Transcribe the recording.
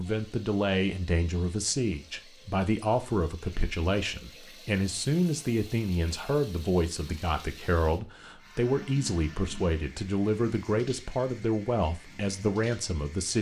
prevent the delay and danger of a siege by the offer of a capitulation, and as soon as the Athenians heard the voice of the Gothic herald, they were easily persuaded to deliver the greatest part of their wealth as the ransom of the city.